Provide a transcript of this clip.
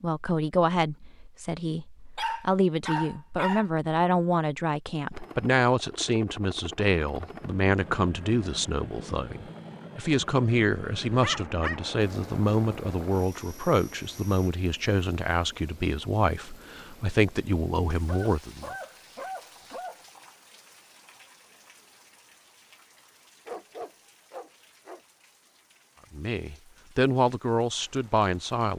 "Well, Cody, go ahead," said he. "I'll leave it to you, but remember that I don't want a dry camp." But now, as it seemed to Mrs. Dale, the man had come to do this noble thing. If he has come here, as he must have done, to say that the moment of the world's reproach is the moment he has chosen to ask you to be his wife, I think that you will owe him more than that. Me. Then, while the girls stood by in silence,